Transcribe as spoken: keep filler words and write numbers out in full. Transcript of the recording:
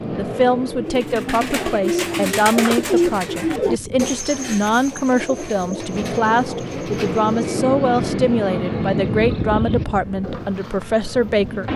The films would take their proper place and dominate the project. Disinterested, non-commercial films to be classed with the dramas so well stimulated by the great drama department under Professor Baker